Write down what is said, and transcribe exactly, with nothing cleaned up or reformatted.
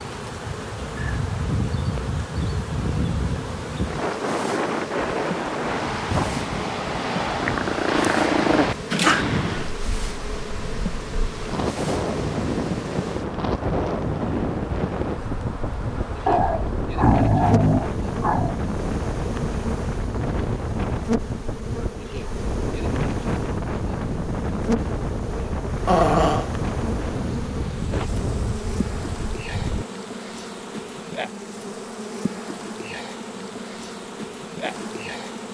Yeah.